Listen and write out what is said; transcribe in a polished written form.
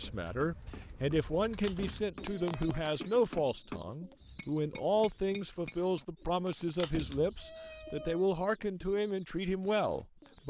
matter, and if one can be sent to them who has no false tongue, who in all things fulfills the promises of his lips, that they will hearken to him and treat him well.